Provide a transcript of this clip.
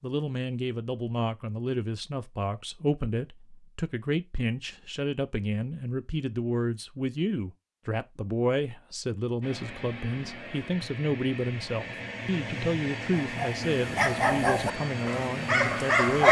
The little man gave a double knock on the lid of his snuff-box, opened it, took a great pinch, shut it up again, and repeated the words, "With you." "Drat the boy," said little Mrs. Clubpins. "He thinks of nobody but himself." "To tell you the truth," I said, as we was a-coming along and he led the way